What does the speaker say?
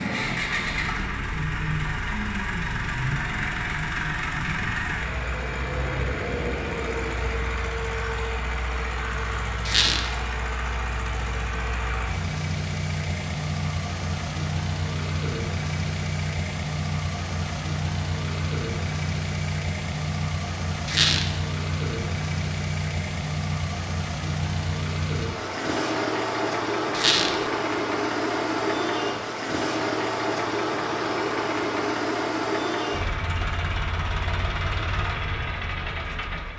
(no speech)